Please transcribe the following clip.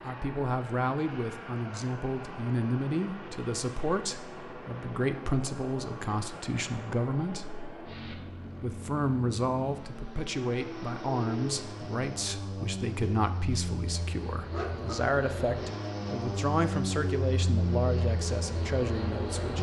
Our people have rallied with unexampled unanimity to the support of the great principles of constitutional government, with firm resolve to perpetuate by arms rights which they could not peacefully secure. The desired effect of withdrawing from circulation the large excess of treasury notes which